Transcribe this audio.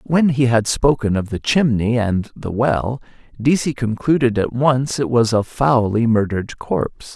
When he had spoken of the chimney and the well, Deasy concluded at once it was a foully murdered corpse.